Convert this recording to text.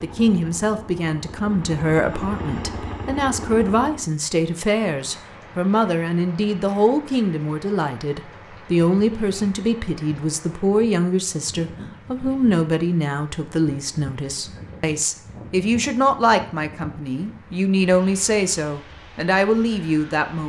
The king himself began to come to her apartment and ask her advice in state affairs. Her mother, and indeed the whole kingdom, were delighted. The only person to be pitied was the poor younger sister, of whom nobody now took the least notice. If you should not like my company, you need only say so, and I will leave you that moment.